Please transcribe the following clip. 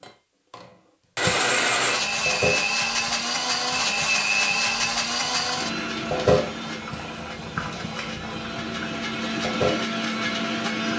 (no speech)